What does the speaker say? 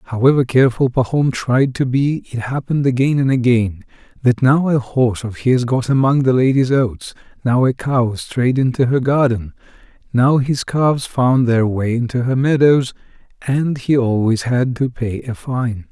However careful Pahom tried to be, it happened again and again that now a horse of his got among the lady's oats, now a cow strayed into her garden, now his calves found their way into her meadows, and he always had to pay a fine.